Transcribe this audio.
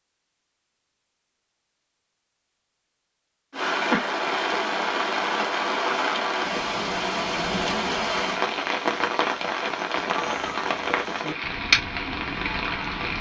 (no speech)